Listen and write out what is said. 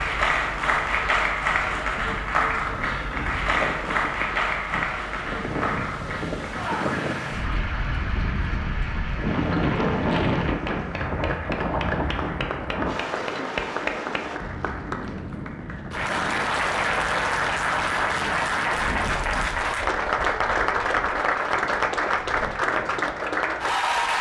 (no speech)